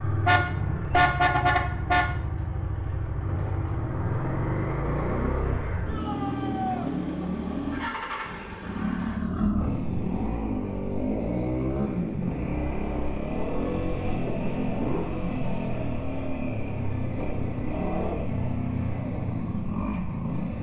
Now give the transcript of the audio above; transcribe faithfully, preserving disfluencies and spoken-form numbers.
(no speech)